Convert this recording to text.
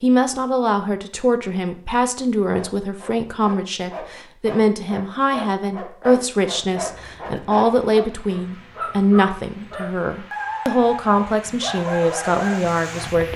He must not allow her to torture him past endurance with her frank comradeship that meant to him high heaven, earth's richness, and all that lay between, and nothing to her. The whole complex machinery of Scotland Yard was working